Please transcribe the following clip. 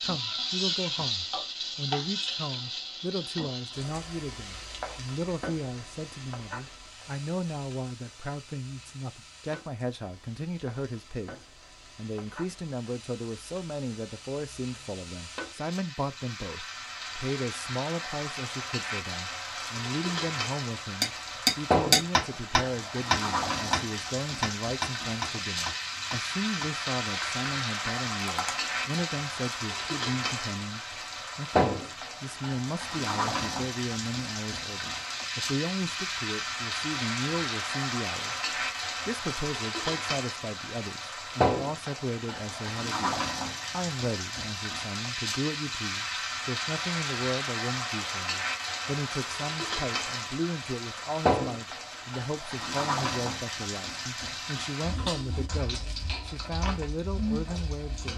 Come, we will go home. When they reached home, little Two Eyes did not eat again, and little Three Eyes said to the mother, I know now why that proud thing eats nothing. Jack my Hedgehog continued to herd his pigs, and they increased in number till there were so many that the forest seemed full of them. Simon bought them both, paid as small a price as he could for them, and leading them home with him, he told Nina to prepare a good meal, as he was going to invite some friends to dinner. As soon as they saw that Simon had bought a meal, one of them said to his two green companions, My friends, this meal must be ours before we are many hours older. If we only stick to it, you'll see the meal will soon be ours. This proposal quite satisfied the others, and they all separated as they had agreed. I am ready, answered Simon, to do what you please. There's nothing in the world I wouldn't do for you. Then he took Simon's pipe and blew into it with all his might, in the hopes of calling his wife back to life. When she went home with the goat, she found a little earthenware dish